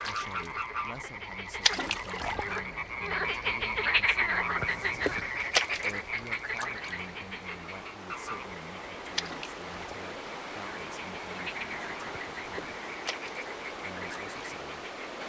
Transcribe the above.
sorry, less than having certain income to garner and evidently considering my losses. If you had prodded me in a what you would certainly admit victorious latter, doubtless I'm believed you should take good care. I was also silent.